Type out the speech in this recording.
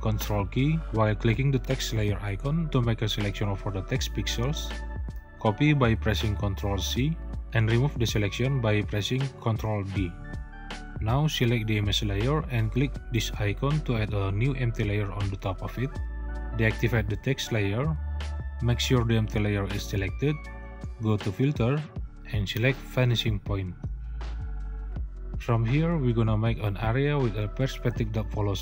Ctrl key while clicking the text layer icon to make a selection of all the text pixels. Copy by pressing Ctrl C and remove the selection by pressing Ctrl D. Now select the image layer and click this icon to add a new empty layer on the top of it. Deactivate the text layer. Make sure the empty layer is selected. Go to filter and select vanishing point. From here, we're gonna make an area with a perspective that follows